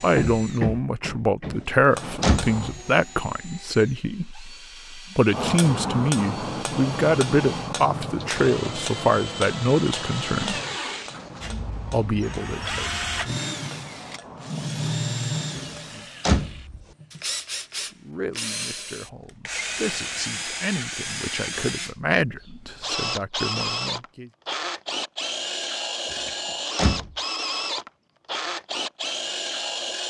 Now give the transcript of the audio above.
"I don't know much about the tariff and things of that kind," said he, "but it seems to me we've got a bit off the trail so far as that note is concerned. I'll be able to tell you." "Really, Mr. Holmes, this exceeds anything which I could have imagined," said Dr. Mortimer.